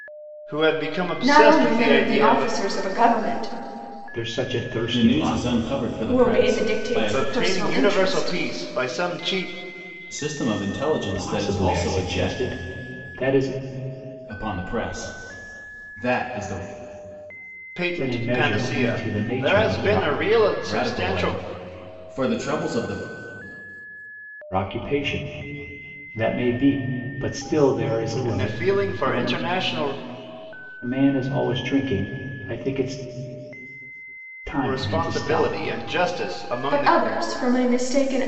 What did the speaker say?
who had become obsessed with the idea of officers of a government. There's such a thirsty lot is uncovered for the press for obtaining universal peace by some cheap system of intelligence that is also suggested. That is upon the press. That is the patent panacea. There has been a real and substantial for the troubles of the occupation. That may be, but still there is a limit. And the feeling for international. A man is always drinking. I think it's time responsibility and justice among the others for my mistaken